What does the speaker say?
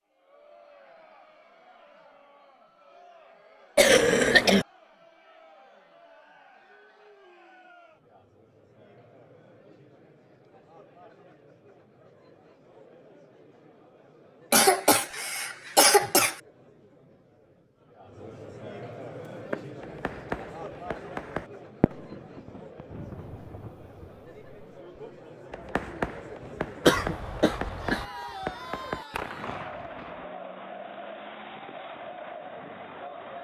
(no speech)